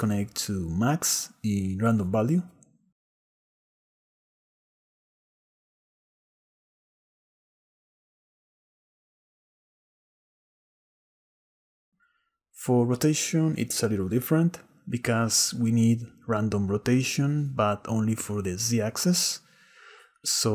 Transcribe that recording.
connect to max y random value. For rotation, it's a little different because we need random rotation, but only for the z-axis. So